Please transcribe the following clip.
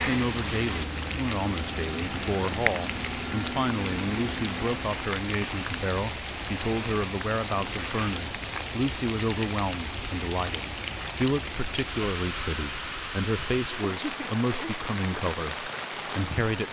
came over daily, or almost daily, to Gore Hall, and finally, when Lucy broke off her engagement to Beryl and told her of the whereabouts of Bernard, Lucy was overwhelmed and delighted. She looked particularly pretty, and her face was a most becoming color, and carried it